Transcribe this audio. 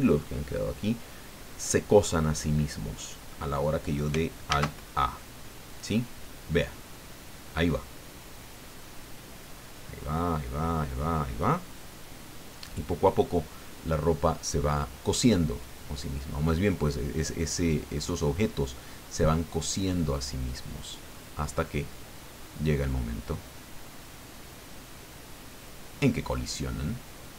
los que han quedado aquí, se cosan a sí mismos a la hora que yo dé Alt A. ¿Sí? Vea. Ahí va. Ahí va, ahí va, ahí va, ahí va. Y poco a poco la ropa se va cosiendo a sí misma. O más bien, pues esos objetos se van cosiendo a sí mismos. Hasta que llega el momento en que colisionan